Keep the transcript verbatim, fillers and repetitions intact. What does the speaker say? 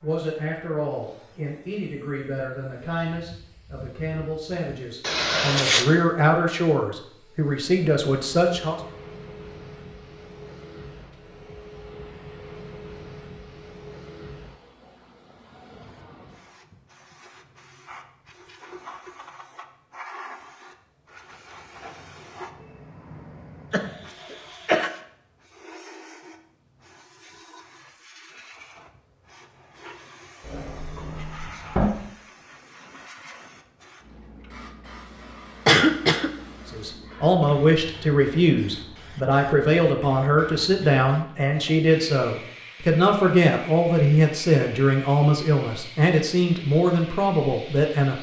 Was it, after all, in any degree better than the kindness of the cannibal savages on the drear outer shores, who received us with such hospitality? Alma wished to refuse, but I prevailed upon her to sit down, and she did so. I could not forget all that he had said during Alma's illness, and it seemed more than probable that an